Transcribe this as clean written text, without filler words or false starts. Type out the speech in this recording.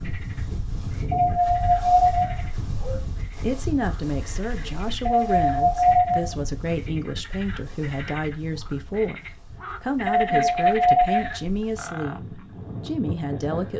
It's enough to make Sir Joshua Reynolds (this was a great English painter who had died years before) come out of his grave to paint Jimmie asleep. Jimmie had delicate